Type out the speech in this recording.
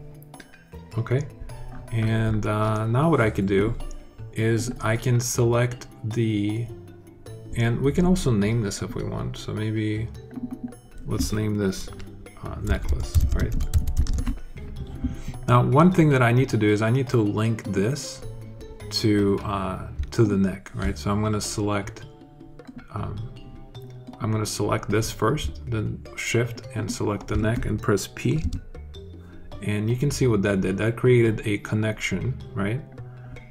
Okay, and now what I can do is I can select the, and we can also name this if we want. So maybe let's name this necklace, right? Now, one thing that I need to do is I need to link this to the neck, right? So I'm going to select this first, then Shift and select the neck and press P. And you can see what that did. That created a connection, right?